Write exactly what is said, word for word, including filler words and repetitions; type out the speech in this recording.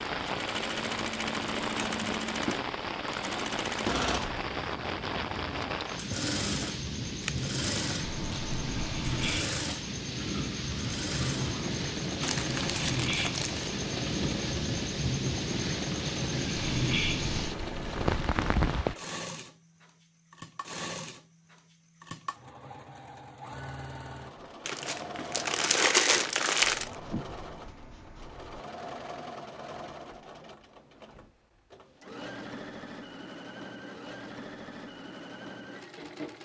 (no speech)